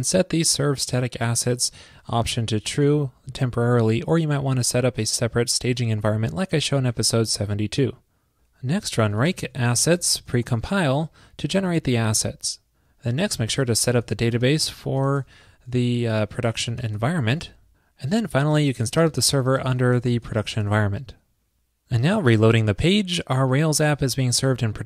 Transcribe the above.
Set the serve static assets option to true temporarily, or you might want to set up a separate staging environment like I showed in episode 72. Next, run rake assets precompile to generate the assets. Then next, make sure to set up the database for the production environment. And then finally, you can start up the server under the production environment. And now, reloading the page, our Rails app is being served in production.